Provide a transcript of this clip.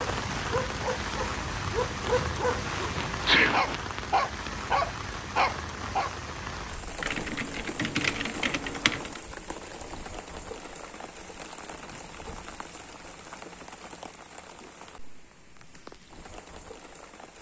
(no speech)